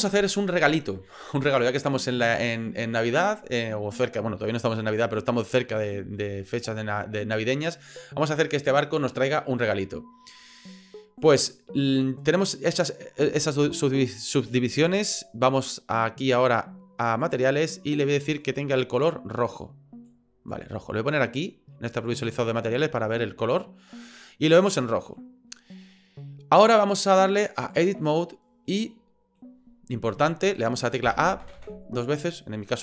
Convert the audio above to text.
a hacer es un regalito, ya que estamos en Navidad, o cerca, bueno, todavía no estamos en Navidad, pero estamos cerca de fechas de navideñas. Vamos a hacer que este barco nos traiga un regalito. Pues tenemos esas subdivisiones. Vamos aquí ahora a materiales y le voy a decir que tenga el color rojo. Vale, rojo. Lo voy a poner aquí, en este previsualizador de materiales, para ver el color. Y lo vemos en rojo. Ahora vamos a darle a Edit Mode y, importante, le damos a la tecla A 2 veces, en mi caso